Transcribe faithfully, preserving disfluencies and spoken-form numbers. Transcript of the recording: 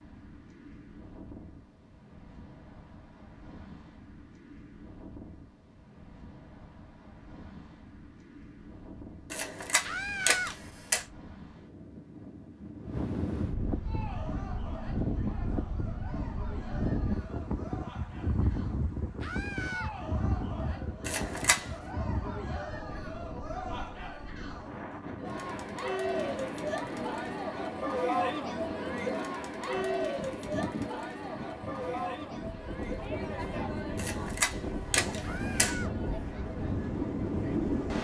(no speech)